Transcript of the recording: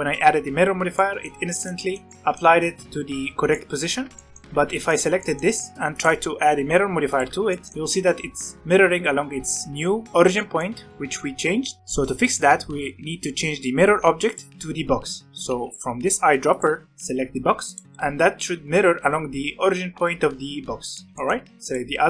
When I added the mirror modifier, it instantly applied it to the correct position. But if I selected this and try to add a mirror modifier to it, you'll see that it's mirroring along its new origin point, which we changed. So to fix that, we need to change the mirror object to the box. So from this eyedropper, select the box, and that should mirror along the origin point of the box. Alright, select the